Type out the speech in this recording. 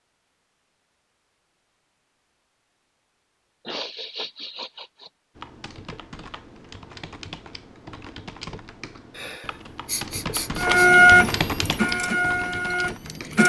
(no speech)